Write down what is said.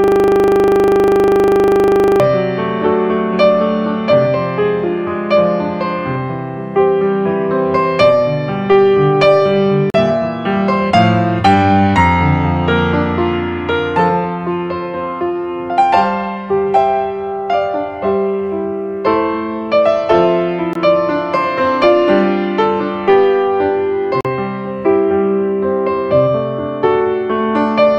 (no speech)